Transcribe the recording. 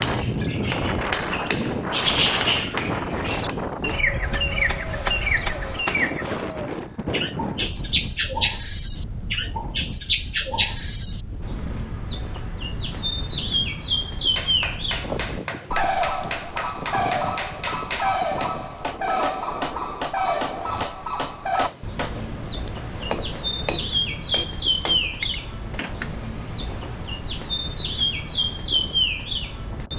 (no speech)